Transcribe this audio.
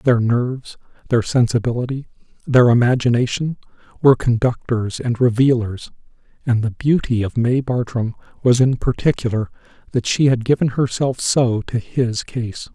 Their nerves, their sensibility, their imagination were conductors and revealers, and the beauty of May Bartram was in particular that she had given herself so to his case.